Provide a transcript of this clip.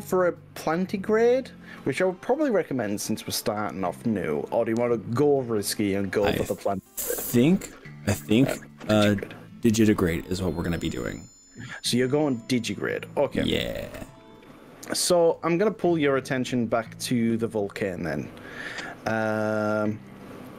for a plantigrade, which I would probably recommend since we're starting off new, or do you want to go risky and go for the plantigrade? I think Digitigrade is what we're going to be doing. So you're going Digigrade. Okay. Yeah. So I'm going to pull your attention back to the Vulcan then.